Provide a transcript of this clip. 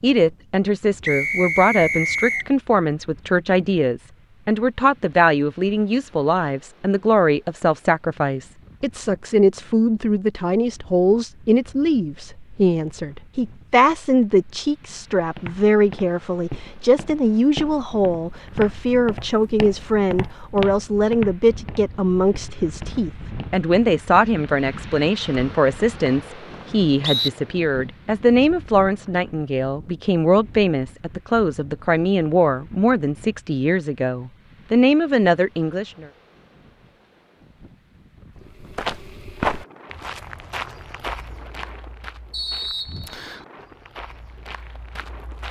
Edith and her sister were brought up in strict conformance with church ideas and were taught the value of leading useful lives and the glory of self-sacrifice. "It sucks in its food through the tiniest holes in its leaves," he answered. He fastened the cheek strap very carefully, just in the usual hole, for fear of choking his friend or else letting the bit get amongst his teeth. And when they sought him for an explanation and for assistance, he had disappeared. As the name of Florence Nightingale became world famous at the close of the Crimean War more than 60 years ago, the name of another English nurse.